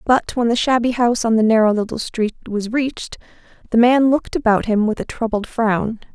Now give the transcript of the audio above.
But when the shabby house on the narrow little street was reached, the man looked about him with a troubled frown,